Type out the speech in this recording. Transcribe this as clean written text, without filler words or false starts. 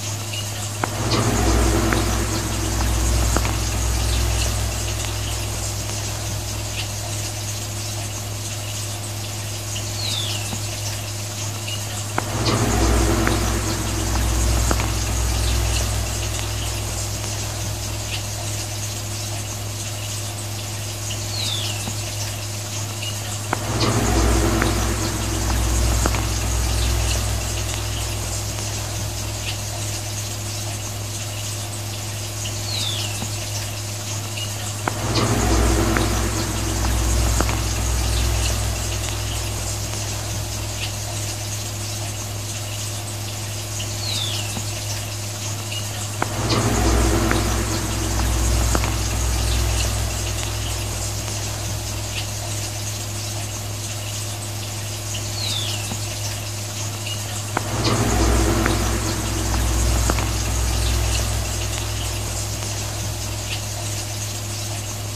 (no speech)